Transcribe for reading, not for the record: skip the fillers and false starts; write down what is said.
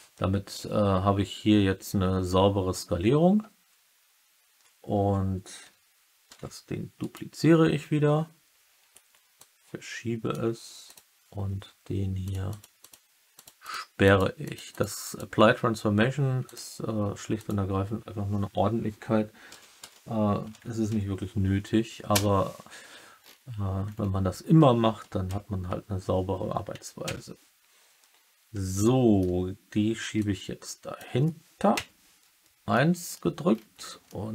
Damit habe ich hier jetzt eine saubere Skalierung und das Ding dupliziere ich wieder, verschiebe es und den hier sperre ich. Das Apply Transformation ist schlicht und ergreifend einfach nur eine Ordentlichkeit. Es ist nicht wirklich nötig, aber wenn man das immer macht, dann hat man halt eine saubere Arbeitsweise. So, die schiebe ich jetzt dahinter. 1 gedrückt und